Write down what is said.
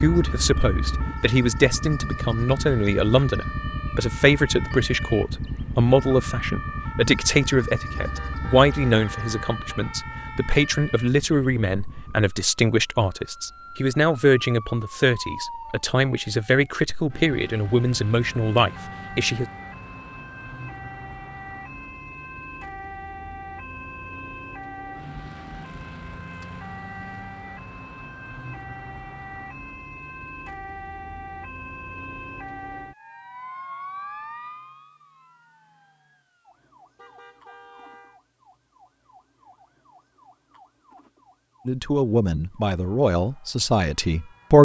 Who would have supposed that he was destined to become not only a Londoner, but a favourite at the British court, a model of fashion, a dictator of etiquette, widely known for his accomplishments, the patron of literary men and of distinguished artists. He was now verging upon the 30s, a time which is a very critical period in a woman's emotional life if she has to a woman by the Royal Society.